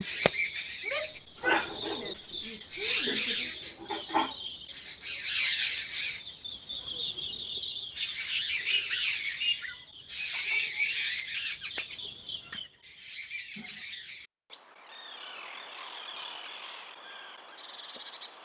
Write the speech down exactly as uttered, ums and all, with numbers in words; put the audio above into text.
(no speech)